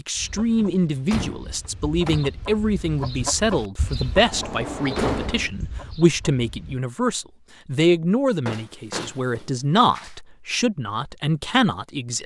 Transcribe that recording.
Extreme individualists, believing that everything would be settled for the best by free competition, wish to make it universal. They ignore the many cases where it does not, should not, and cannot exist.